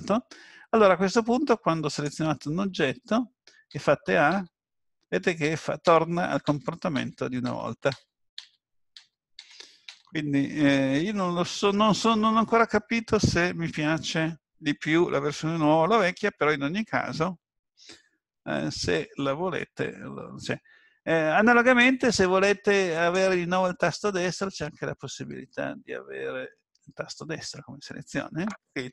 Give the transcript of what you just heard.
Allora a questo punto, quando ho selezionato un oggetto e fate A, vedete che torna al comportamento di una volta. Quindi io non ho ancora capito se mi piace di più la versione nuova o la vecchia, però in ogni caso, se la volete... analogamente, se volete avere di nuovo il tasto destro, c'è anche la possibilità di avere il tasto destro come selezione. Il